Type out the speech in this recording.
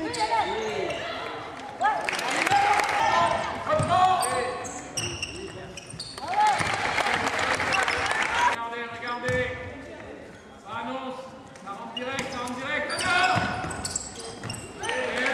(no speech)